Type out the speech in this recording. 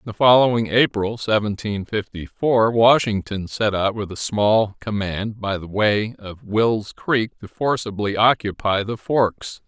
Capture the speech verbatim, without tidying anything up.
The following April, seventeen fifty-four, Washington set out with a small command by the way of Wills Creek to forcibly occupy the forks.